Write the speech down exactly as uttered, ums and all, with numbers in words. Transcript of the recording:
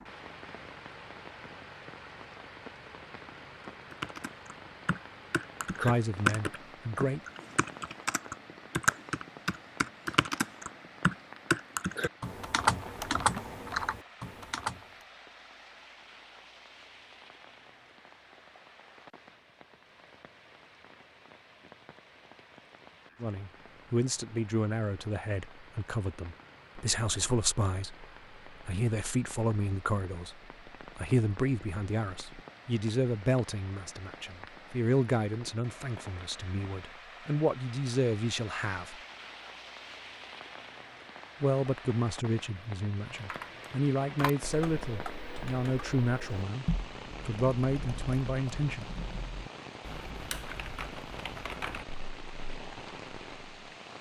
Cries of men, great. Running, who instantly drew an arrow to the head and covered them. This house is full of spies. I hear their feet follow me in the corridors. I hear them breathe behind the arras. You deserve a belting, Master Machin, for your ill guidance and unthankfulness to meward. And what you deserve you shall have. Well, but good Master Richard, resumed Machin, and ye like maids so little, ye are no true natural man, for God made them twain by intention.